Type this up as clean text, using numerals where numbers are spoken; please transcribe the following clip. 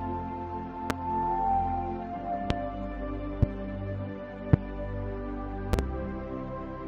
(no speech)